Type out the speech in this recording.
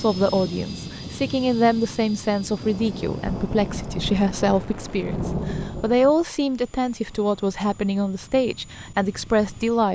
of the audience, seeking in them the same sense of ridicule and perplexity she herself experienced. But they all seemed attentive to what was happening on the stage, and expressed delight